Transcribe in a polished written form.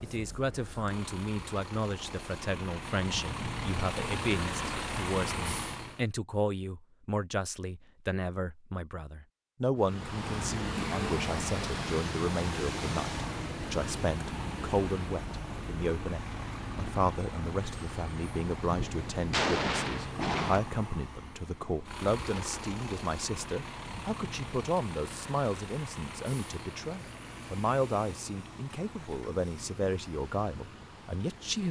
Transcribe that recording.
It is gratifying to me to acknowledge the fraternal friendship you have evinced towards me, and to call you, more justly than ever, my brother. No one can conceive the anguish I suffered during the remainder of the night, which I spent, cold and wet, in the open air. My father and the rest of the family being obliged to attend as witnesses, I accompanied them to the court. Loved and esteemed as my sister, how could she put on those smiles of innocence only to betray? Her mild eyes seemed incapable of any severity or guile, and yet she